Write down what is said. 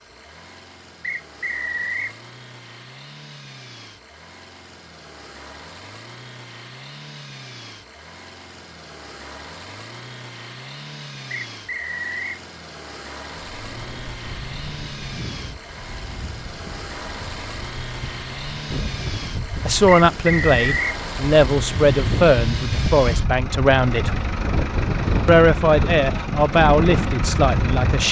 I saw an upland glade, a level spread of ferns with the forest banked around it. Rarefied air, our bow lifted slightly like a